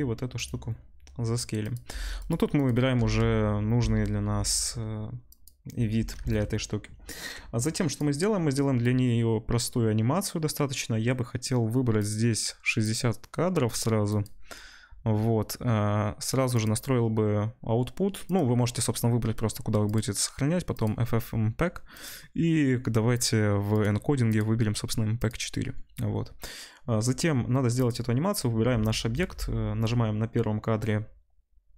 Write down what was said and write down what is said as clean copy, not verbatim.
И вот эту штуку заскейлим. Ну тут мы выбираем уже нужный для нас вид для этой штуки. А затем что мы сделаем? Мы сделаем для нее простую анимацию достаточно. Я бы хотел выбрать здесь 60 кадров сразу. Вот, сразу же настроил бы output. Ну, вы можете, собственно, выбрать просто, куда вы будете сохранять, потом FFmpeg. И давайте в энкодинге выберем, собственно, MPEG 4. Вот. Затем надо сделать эту анимацию, выбираем наш объект, нажимаем на первом кадре